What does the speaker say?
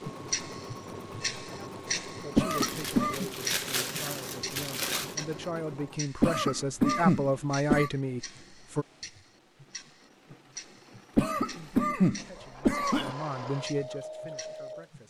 And the child became precious as the apple of my eye to me. For when she had just finished her breakfast.